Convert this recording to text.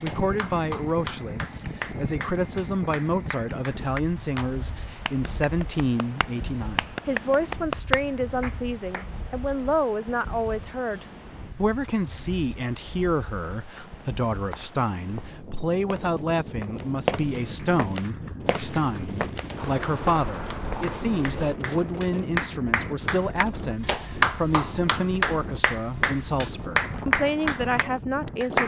recorded by Rochlitz as a criticism by Mozart of Italian singers in 1789. His voice when strained is unpleasing, and when low is not always heard. Whoever can see and hear her, the daughter of Stein, play without laughing must be a stone, Stein, like her father. It seems that woodwind instruments were still absent from the symphony orchestra in Salzburg. Complaining that I have not answered